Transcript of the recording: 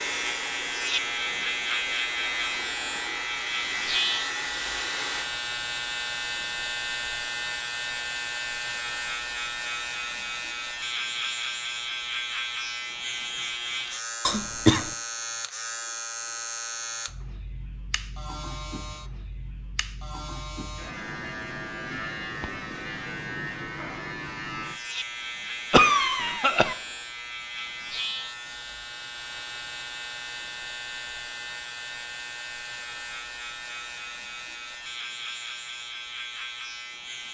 (no speech)